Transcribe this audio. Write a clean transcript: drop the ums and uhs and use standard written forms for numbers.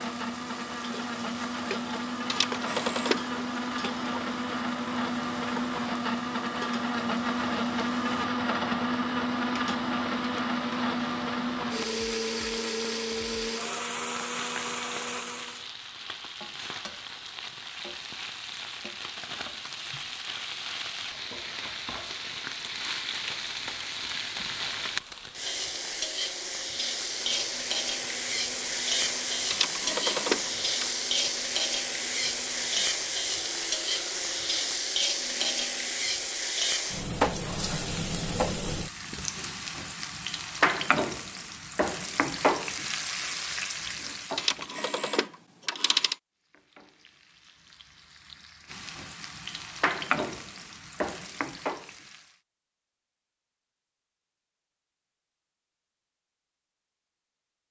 (no speech)